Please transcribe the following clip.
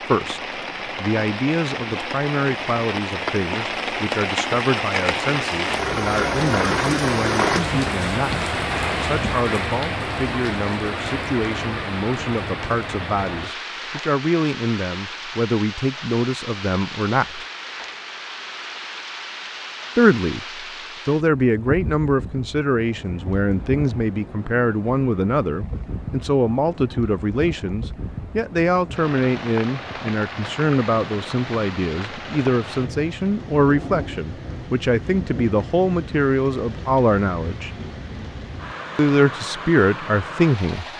First, the ideas of the primary qualities of things, which are discovered by our senses, and are in them even when we perceive them not. Such are the bulk, figure, number, situation, and motion of the parts of bodies, which are really in them, whether we take notice of them or not. Thirdly, though there be a great number of considerations wherein things may be compared one with another, and so a multitude of relations, yet they all terminate in, and are concerned about those simple ideas, either of sensation or reflection, which I think to be the whole materials of all our knowledge. Peculiar to spirit are thinking,